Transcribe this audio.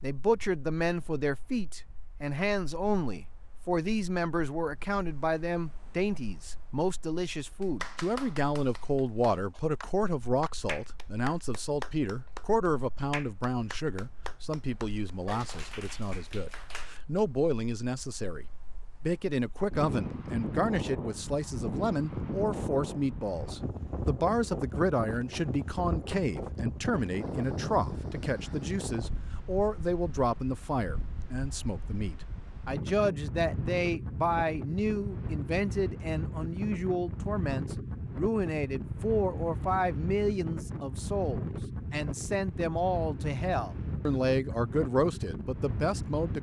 They butchered the men for their feet and hands only, for these members were accounted by them dainties, most delicious food. To every gallon of cold water, put a quart of rock salt, an ounce of saltpeter, 1/4 of a pound of brown sugar. Some people use molasses, but it's not as good. No boiling is necessary. Bake it in a quick oven and garnish it with slices of lemon or force meatballs. The bars of the gridiron should be concave and terminate in a trough to catch the juices, or they will drop in the fire and smoke the meat. I judge that they, by new, invented, and unusual torments, ruinated 4 or 5 millions of souls and sent them all to hell. Leg are good roasted, but the best mode to